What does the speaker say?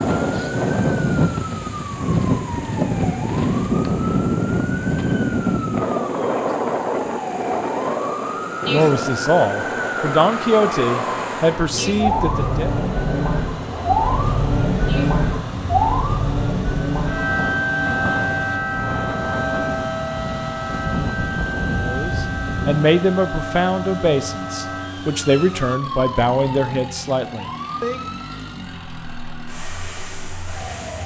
Nor was this all, for Don Quixote had perceived that the and made them a profound obeisance, which they returned by bowing their heads slightly.